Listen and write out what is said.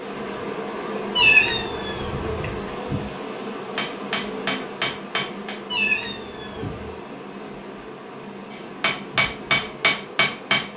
(no speech)